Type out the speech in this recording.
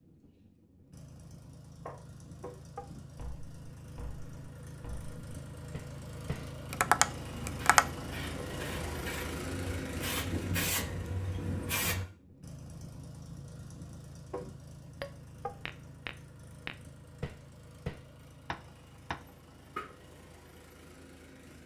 (no speech)